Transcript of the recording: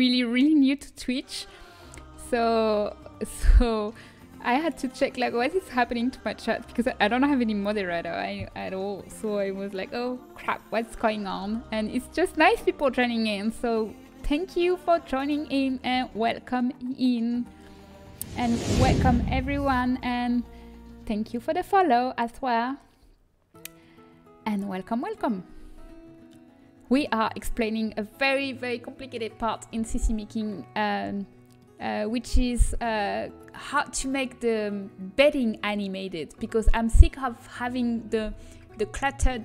really new to Twitch, so I had to check like what is happening to my chat, because I don't have any moderator at all. So I was like, oh crap, what's going on? And it's just nice people joining in, so thank you for joining in and welcome in, and welcome everyone, and thank you for the follow as well, and welcome. We are explaining a very complicated part in CC making, which is how to make the bedding animated, because I'm sick of having the cluttered